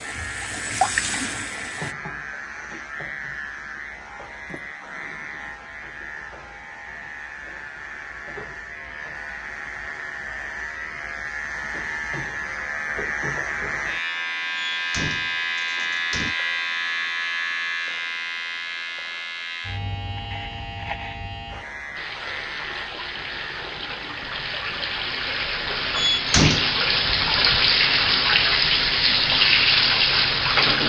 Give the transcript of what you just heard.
(no speech)